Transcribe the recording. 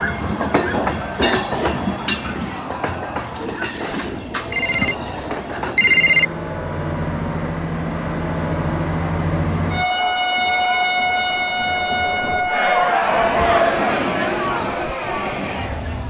(no speech)